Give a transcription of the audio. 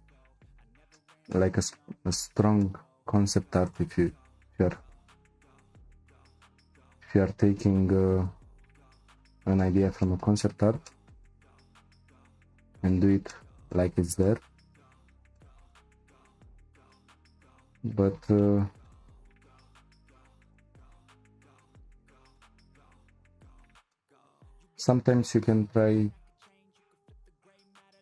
like a strong concept art if you are taking an idea from a concept art and do it like it's there. But sometimes you can try